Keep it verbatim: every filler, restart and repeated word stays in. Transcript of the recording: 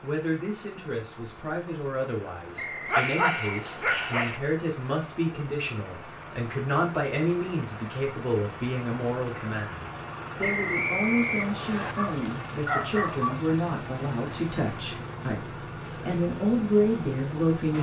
Whether this interest was private or otherwise, in any case, the imperative must be conditional, and could not by any means be capable of being a moral command. They were the only things she owned that the children were not allowed to touch. And an old gray bear glowed beneath